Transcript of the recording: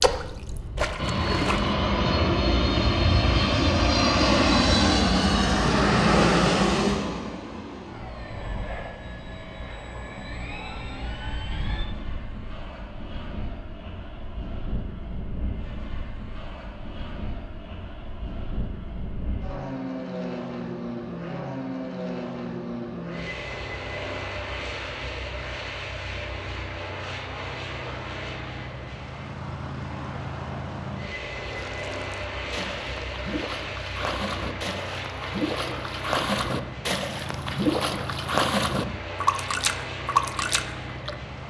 (no speech)